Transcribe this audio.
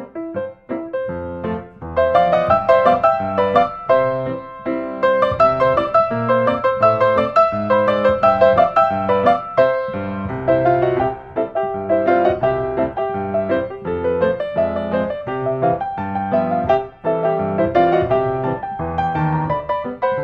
(no speech)